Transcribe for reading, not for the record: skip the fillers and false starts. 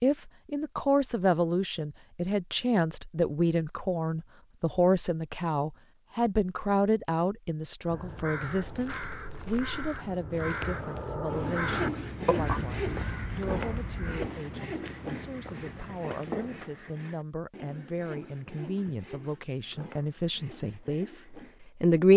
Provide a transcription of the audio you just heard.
If, in the course of evolution, it had chanced that wheat and corn, the horse and the cow, had been crowded out in the struggle for existence, we should have had a very different civilization. Likewise, durable material agents and sources of power are limited in number and vary in convenience of location and efficiency. In the green